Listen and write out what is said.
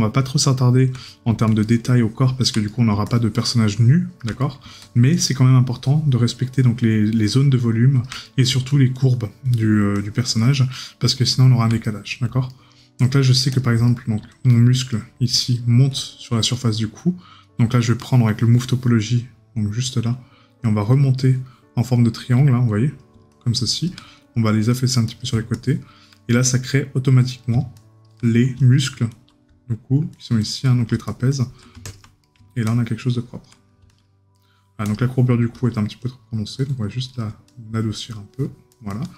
On va pas trop s'attarder en termes de détails au corps parce que du coup on n'aura pas de personnage nu, d'accord? Mais c'est quand même important de respecter donc les zones de volume et surtout les courbes du personnage parce que sinon on aura un décalage, d'accord? Donc là je sais que par exemple donc, mon muscle ici monte sur la surface du cou, donc là je vais prendre avec le move topologie, donc juste là, et on va remonter en forme de triangle, hein, vous voyez, comme ceci. On va les affaisser un petit peu sur les côtés, et là ça crée automatiquement les muscles du coup, qui sont ici, hein, donc les trapèzes, et là on a quelque chose de propre. Voilà, donc la courbure du cou est un petit peu trop prononcée, donc on va juste l'adoucir un peu, voilà.